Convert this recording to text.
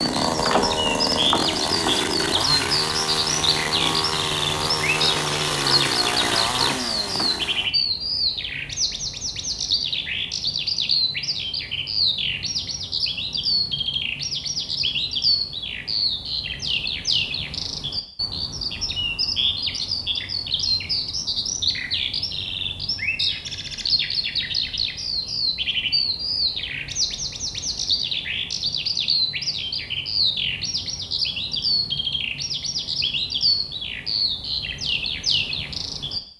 (no speech)